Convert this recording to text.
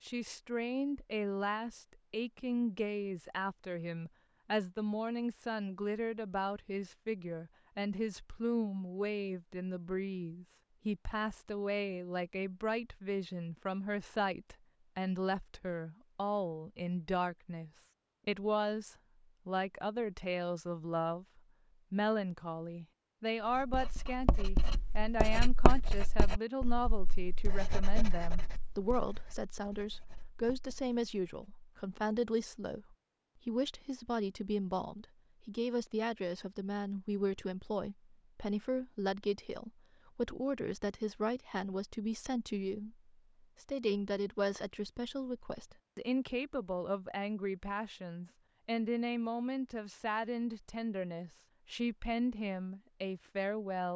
She strained a last aching gaze after him as the morning sun glittered about his figure and his plume waved in the breeze. He passed away like a bright vision from her sight and left her all in darkness. It was, like other tales of love, melancholy. They are but scanty, and I am conscious have little novelty to recommend them. "The world," said Saunders, "goes the same as usual, confoundedly slow." He wished his body to be embalmed. He gave us the address of the man we were to employ, Pennifer, Ludgate Hill, with orders that his right hand was to be sent to you, stating that it was at your special request. Incapable of angry passions, and in a moment of saddened tenderness, she penned him a farewell